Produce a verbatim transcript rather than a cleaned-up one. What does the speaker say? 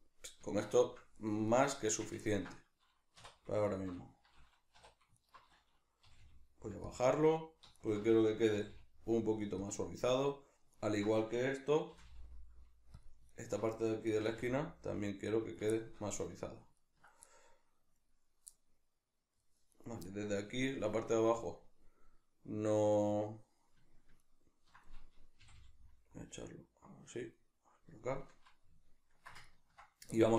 Con esto más que suficiente para ahora mismo. Voy a bajarlo porque quiero que quede un poquito más suavizado. Al igual que esto, esta parte de aquí de la esquina también quiero que quede más suavizada. Vale, desde aquí la parte de abajo no... Voy a echarlo así, por acá. Y vamos